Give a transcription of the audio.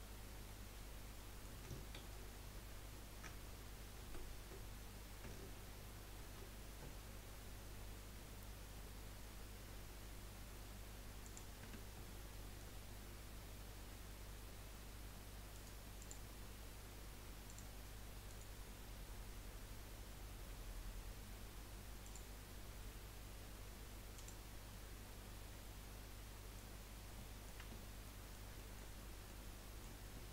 (no speech)